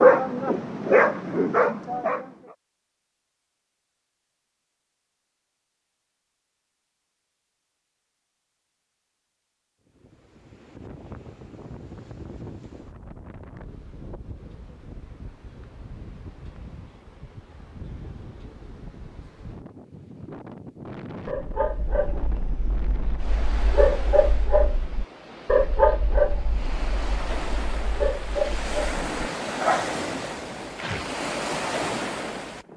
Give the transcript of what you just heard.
(no speech)